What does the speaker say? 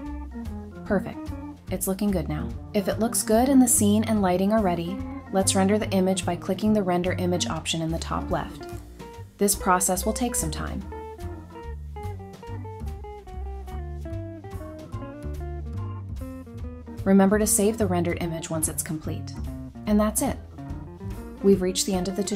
Perfect. It's looking good now. If it looks good and the scene and lighting are ready, let's render the image by clicking the Render Image option in the top left. This process will take some time. Remember to save the rendered image once it's complete. And that's it. We've reached the end of the tutorial.